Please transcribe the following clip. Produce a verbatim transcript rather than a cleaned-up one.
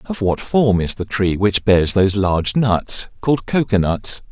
Of what form is the tree which bears those large nuts, called coconuts?